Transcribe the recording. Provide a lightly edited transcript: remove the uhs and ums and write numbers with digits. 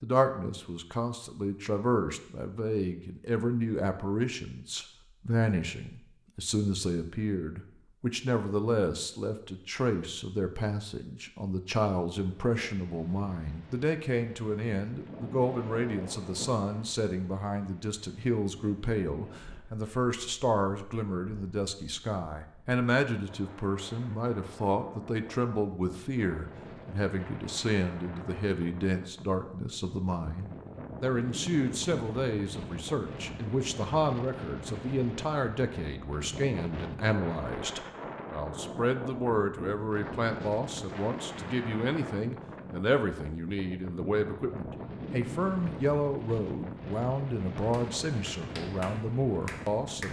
The darkness was constantly traversed by vague and ever-new apparitions, vanishing as soon as they appeared, which nevertheless left a trace of their passage on the child's impressionable mind. The day came to an end. The golden radiance of the sun setting behind the distant hills grew pale, and the first stars glimmered in the dusky sky. An imaginative person might have thought that they trembled with fear at having to descend into the heavy, dense darkness of the mine. There ensued several days of research in which the Han records of the entire decade were scanned and analyzed. I'll spread the word to every plant boss that wants to give you anything and everything you need in the way of equipment. A firm yellow road wound in a broad semicircle round the moor. Boss